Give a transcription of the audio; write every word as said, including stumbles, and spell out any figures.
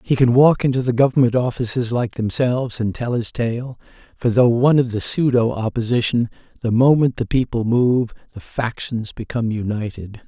He can walk into the government offices like themselves and tell his tale, for though one of the pseudo-opposition, the moment the people move, the factions become united.